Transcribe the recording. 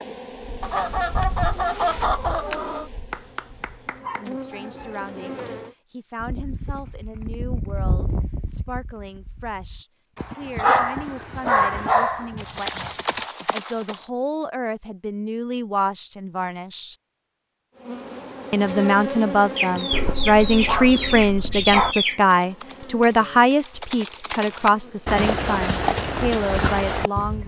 In the strange surroundings, he found himself in a new world, sparkling, fresh, clear, shining with sunlight and glistening with wetness, as though the whole earth had been newly washed and varnished. And of the mountain above them, rising tree-fringed against the sky, to where the highest peak cut across the setting sun, haloed by its long